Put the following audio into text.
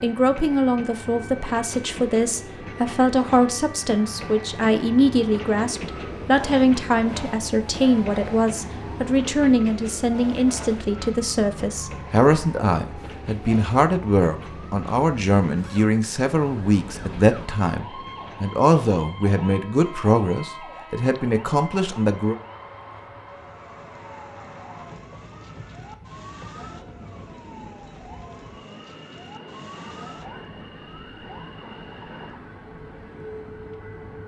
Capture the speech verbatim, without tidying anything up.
In groping along the floor of the passage for this, I felt a hard substance, which I immediately grasped, not having time to ascertain what it was, but returning and descending instantly to the surface. Harris and I had been hard at work on our German during several weeks at that time, and although we had made good progress, it had been accomplished under gr-